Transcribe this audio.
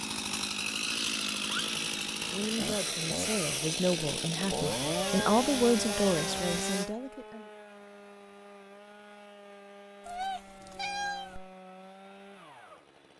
Winning blood from the sailor was noble and happy, and all the words of Doris were in some delicate...